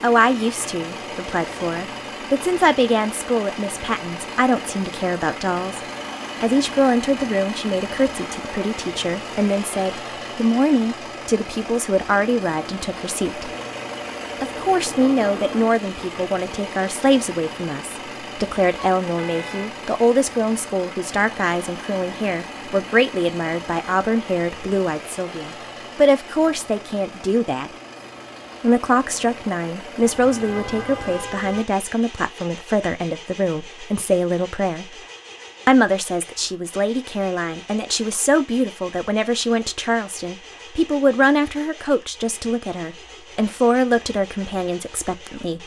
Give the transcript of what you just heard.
"Oh, I used to," replied Flora. "But since I began school at Miss Patten's, I don't seem to care about dolls." As each girl entered the room, she made a curtsy to the pretty teacher, and then said, "Good morning," to the pupils who had already arrived and took her seat. "Of course we know that northern people want to take our slaves away from us," declared Eleanor Mayhew, the oldest girl in school, whose dark eyes and curling hair were greatly admired by auburn-haired, blue-eyed Sylvia. "But of course they can't do that." When the clock struck 9, Miss Rosalie would take her place behind the desk on the platform at the further end of the room and say a little prayer. "My mother says that she was Lady Caroline, and that she was so beautiful that whenever she went to Charleston, people would run after her coach just to look at her," and Flora looked at her companions expectantly,